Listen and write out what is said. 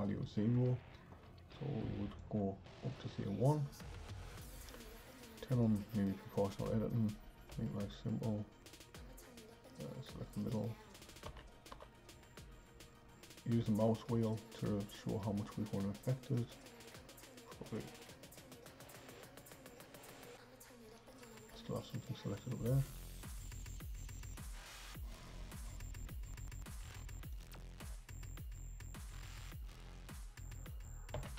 value 0, so we would go up to say 1. Tell them maybe proportional editing, make life simple, select middle. Use the mouse wheel to show how much we want to affect it. Probably still have something selected up there.